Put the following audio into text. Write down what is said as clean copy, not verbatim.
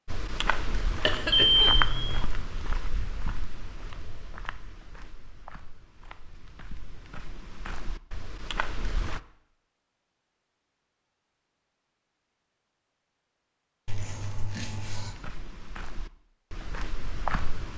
(no speech)